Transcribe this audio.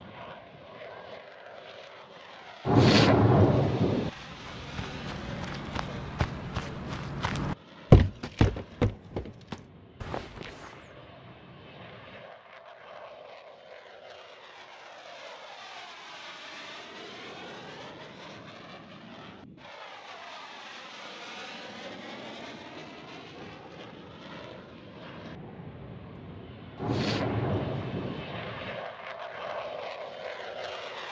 (no speech)